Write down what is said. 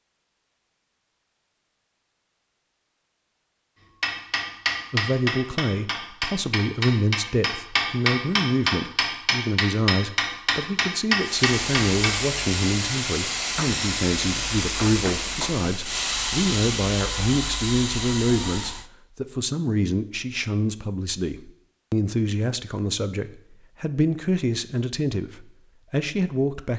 Of valuable clay, possibly of immense depth. He made no movement, even of his eyes, but he could see that Sir Nathaniel was watching him intently, and he fancied with approval. Besides, we know by our own experience of her movements that for some reason she shuns publicity. Enthusiastic on the subject, had been courteous and attentive. As she had walked back